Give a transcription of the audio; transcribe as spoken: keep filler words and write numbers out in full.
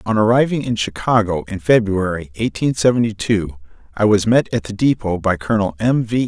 On arriving in Chicago in February eighteen seventy-two, I was met at the depot by Colonel M V